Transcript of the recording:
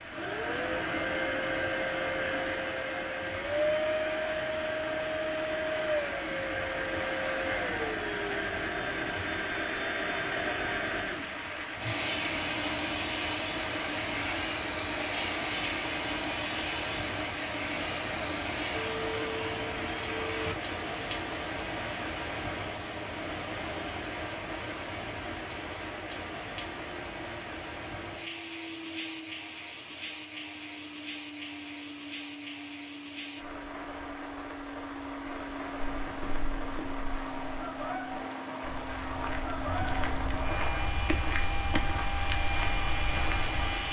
(no speech)